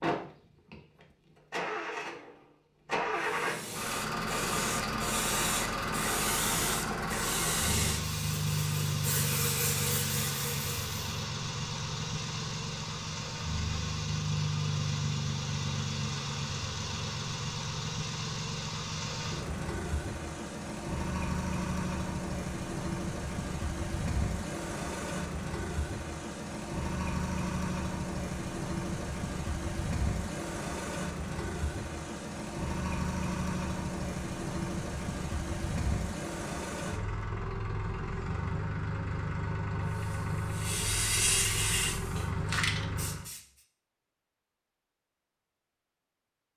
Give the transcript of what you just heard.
(no speech)